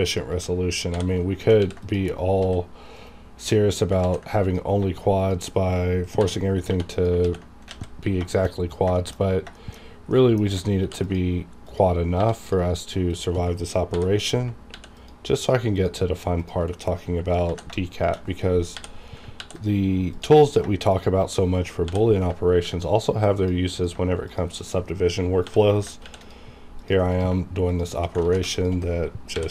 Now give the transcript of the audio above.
efficient resolution. I mean, we could be all serious about having only quads by forcing everything to be exactly quads, but really we just need it to be quad enough for us to survive this operation. Just so I can get to the fun part of talking about DCAT, because the tools that we talk about so much for Boolean operations also have their uses whenever it comes to subdivision workflows. Here I am doing this operation that just